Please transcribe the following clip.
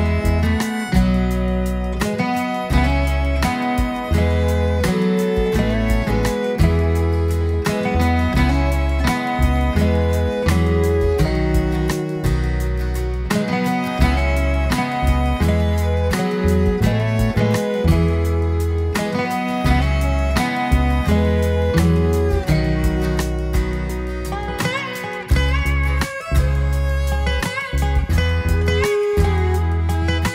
(no speech)